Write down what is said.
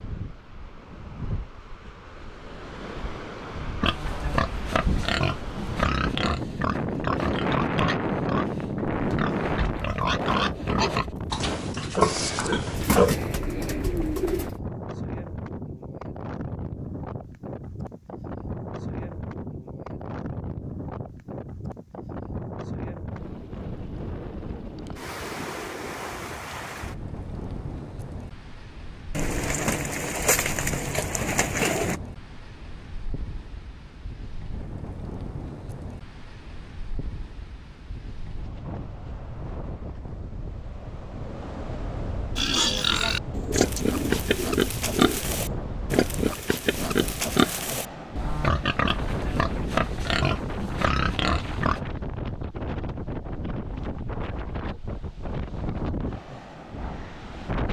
(no speech)